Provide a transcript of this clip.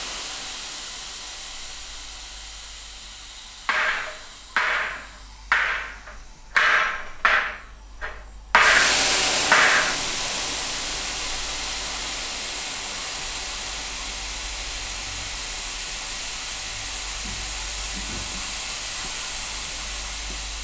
(no speech)